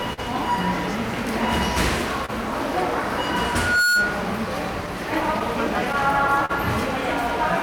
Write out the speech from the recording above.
(no speech)